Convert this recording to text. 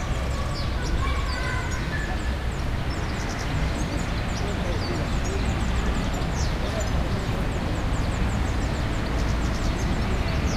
(no speech)